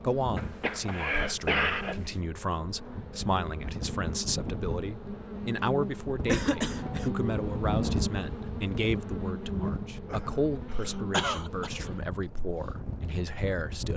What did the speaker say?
"Go on, Signor Pastrini," continued Franz, smiling at his friend's susceptibility. An hour before daybreak, Cucumetto aroused his men, and gave the word to march. A cold perspiration burst from every pore, and his hair stood